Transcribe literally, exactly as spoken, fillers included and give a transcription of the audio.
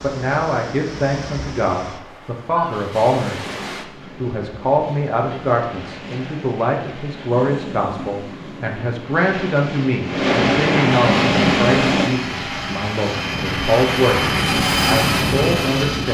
But now I give thanks unto God, the Father of all mercy, who has called me out of darkness into the light of his glorious gospel, and has granted unto me the saving knowledge of Christ Jesus, my Lord, with all words, I have full understanding